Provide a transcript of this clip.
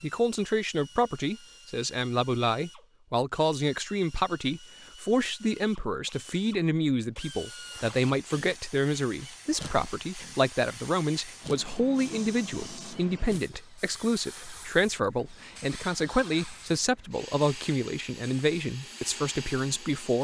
The concentration of property, says M. Laboulaye, while causing extreme poverty, forced the emperors to feed and amuse the people, that they might forget their misery. This property, like that of the Romans, was wholly individual, independent, exclusive, transferable, and consequently susceptible of accumulation and invasion. Its first appearance before